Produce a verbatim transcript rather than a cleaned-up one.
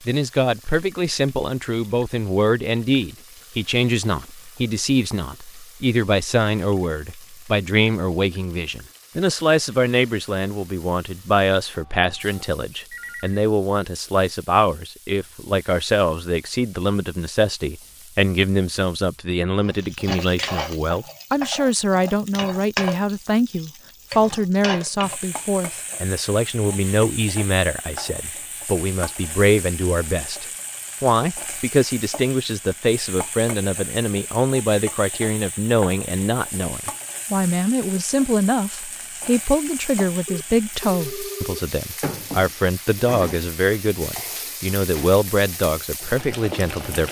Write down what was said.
Then is God perfectly simple and true both in word and deed. He changes not, he deceives not, either by sign or word, by dream or waking vision. Then a slice of our neighbor's land will be wanted by us for pasture and tillage, and they will want a slice of ours, if, like ourselves, they exceed the limit of necessity, and give themselves up to the unlimited accumulation of wealth. I'm sure, sir, I don't know rightly how to thank you, faltered Mary softly forth. And the selection will be no easy matter, I said, but we must be brave and do our best. Why? Because he distinguishes the face of a friend and of an enemy only by the criterion of knowing and not knowing. Why, ma'am, it was simple enough. He pulled the trigger with his big toe. Simple to them. Our friend the dog is a very good one. You know that well-bred dogs are perfectly gentle to their